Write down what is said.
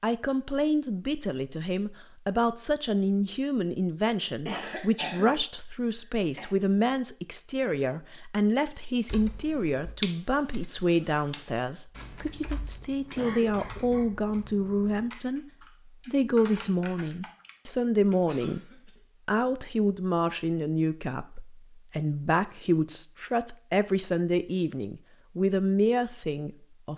I complained bitterly to him about such an inhuman invention which rushed through space with a man's exterior and left his interior to bump its way downstairs. "Could you not stay till they are all gone to Roehampton? They go this morning." Sunday morning, out he would march in a new cap, and back he would strut every Sunday evening with a mere thing of